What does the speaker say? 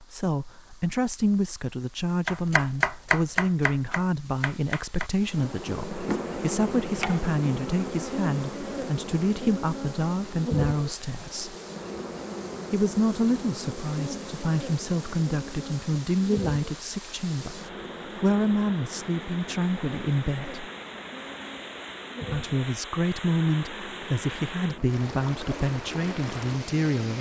So, entrusting Whisker to the charge of a man who was lingering hard by in expectation of the job, he suffered his companion to take his hand and to lead him up the dark and narrow stairs. He was not a little surprised to find himself conducted into a dimly lighted sick chamber, where a man was sleeping tranquilly in bed. But with this great movement, as if he had been about to penetrate into the interior of